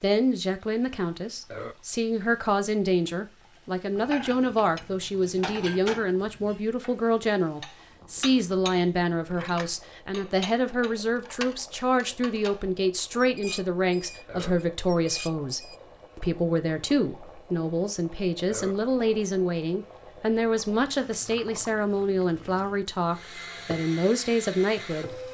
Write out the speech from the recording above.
Then Jacqueline the Countess, seeing her cause in danger, like another Joan of Arc, though she was indeed a younger and much more beautiful girl general, seized the lion banner of her house, and at the head of her reserve troops charged through the open gate straight into the ranks of her victorious foes. People were there too, nobles and pages and little ladies in waiting, and there was much of the stately ceremonial and flowery talk that in those days of knighthood